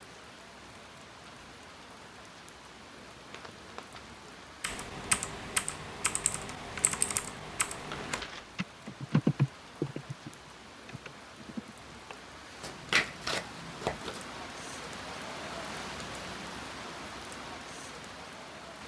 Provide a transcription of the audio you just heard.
(no speech)